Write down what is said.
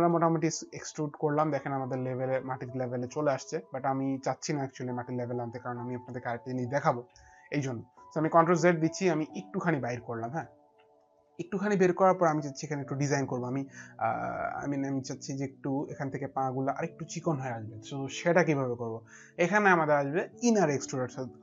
আমরা মোটামুটি এক্সট্রুড করলাম, দেখেন আমাদের লেভেলে মাটির লেভেলে চলে আসছে, বাট আমি চাচ্ছি না অ্যাকচুয়ালি মাটির লেভেলে আনতে, কারণ আমি আপনাদেরকে আরেকটা জিনিস দেখাবো এই জন্য। তো আমি কন্ট্রোল জেড দিচ্ছি, আমি একটুখানি বাইর করলাম। হ্যাঁ, একটুখানি বের করার পর আমি চাচ্ছি এখানে একটু ডিজাইন করবো। আমি চাচ্ছি যে একটু এখান থেকে পাগুলো আরেকটু চিকন হয়ে আসবে। সো সেটা কিভাবে করব? এখানে আমাদের আসবে ইনার এক্সট্রুডার